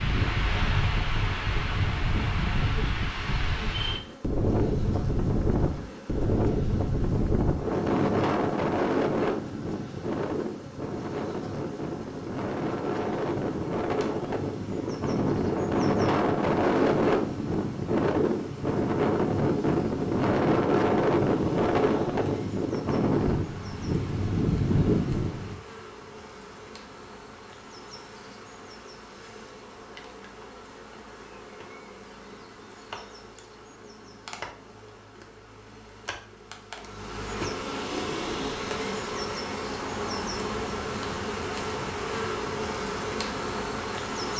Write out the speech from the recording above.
(no speech)